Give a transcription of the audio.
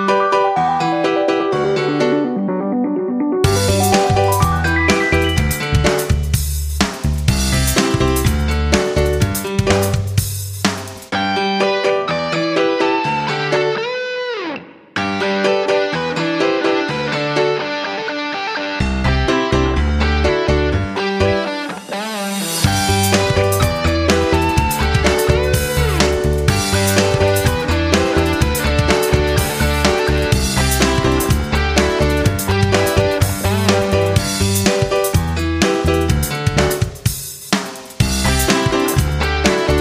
(no speech)